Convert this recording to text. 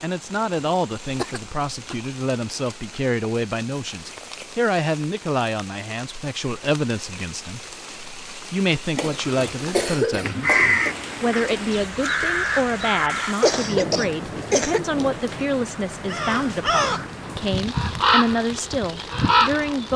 And it's not at all the thing for the prosecutor to let himself be carried away by notions. Here I have Nikolai on my hands with actual evidence against him. You may think what you like of it, but it's evidence. Whether it be a good thing or a bad, not to be afraid, depends on what the fearlessness is founded upon. Cain, and another still. During